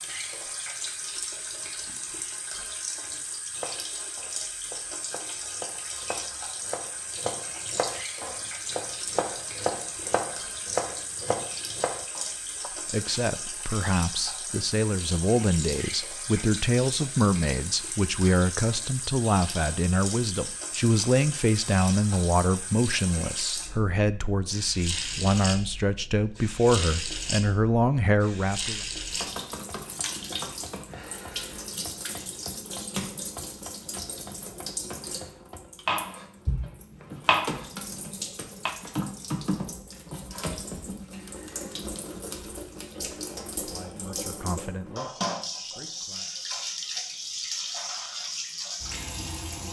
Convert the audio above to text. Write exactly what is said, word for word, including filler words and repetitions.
Except, perhaps, the sailors of olden days, with their tales of mermaids, which we are accustomed to laugh at in our wisdom. She was laying face down in the water, motionless, her head towards the sea, one arm stretched out before her, and her long hair wrapped around. Confidently.